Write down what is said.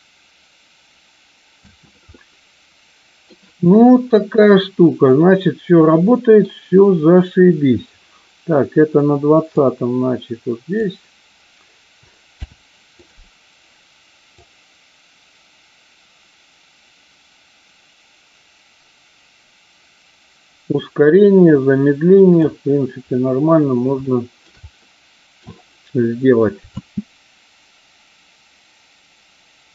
Ну, такая штука. Значит, все работает, все зашибись. Так, это на 20-м, значит, вот здесь. Ускорение, замедление, в принципе, нормально можно сделать.